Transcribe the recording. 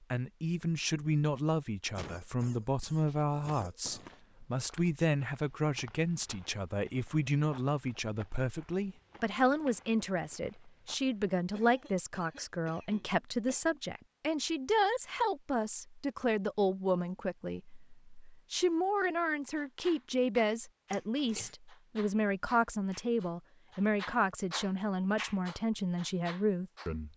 And even should we not love each other from the bottom of our hearts, must we then have a grudge against each other if we do not love each other perfectly? But Helen was interested. She'd begun to like this Cox girl and kept to the subject. "And she does help us," declared the old woman quickly. "She more'n earns her keep, Jabez. At least," there was Mary Cox on the table, and Mary Cox had shown Helen much more attention than she had Ruth.